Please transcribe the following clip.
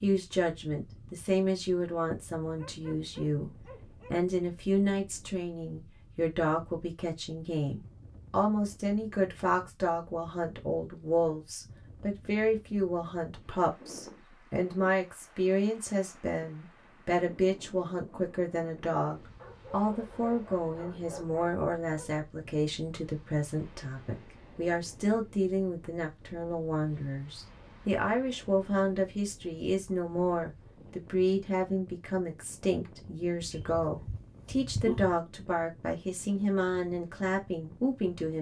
Use judgment, the same as you would want someone to use you. And in a few nights' training, your dog will be catching game. Almost any good fox dog will hunt old wolves, but very few will hunt pups. And my experience has been that a bitch will hunt quicker than a dog. All the foregoing has more or less application to the present topic. We are still dealing with the nocturnal wanderers. The Irish wolfhound of history is no more, the breed having become extinct years ago. Teach the dog to bark by hissing him on and clapping, whooping to him